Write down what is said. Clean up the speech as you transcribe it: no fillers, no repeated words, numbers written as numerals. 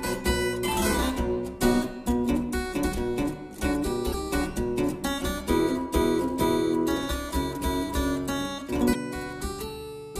(no speech)